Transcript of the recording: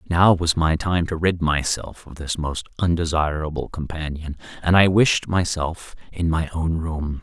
Now was my time to rid myself of this most undesirable companion, and I wished myself in my own room.